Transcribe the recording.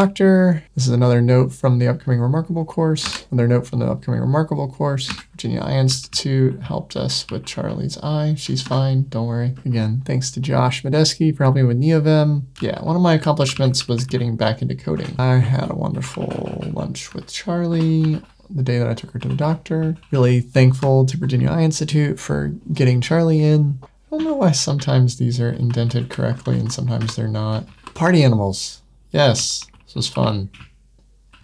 Doctor. This is another note from the upcoming Remarkable course. Another note from the upcoming Remarkable course. Virginia Eye Institute helped us with Charlie's eye. She's fine, don't worry. Again, thanks to Josh Medeski for helping with NeoVim. Yeah, one of my accomplishments was getting back into coding. I had a wonderful lunch with Charlie the day that I took her to the doctor. Really thankful to Virginia Eye Institute for getting Charlie in. I don't know why sometimes these are indented correctly and sometimes they're not. Party animals. Yes, this was fun.